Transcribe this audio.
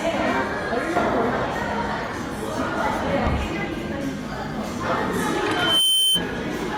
(no speech)